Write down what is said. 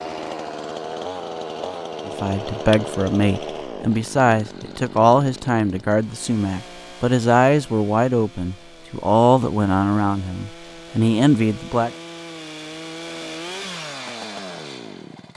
To beg for a mate, and besides, it took all his time to guard the sumac, but his eyes were wide open to all that went on around him, and he envied the black